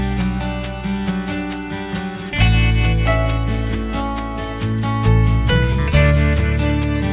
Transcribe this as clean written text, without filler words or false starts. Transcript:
(no speech)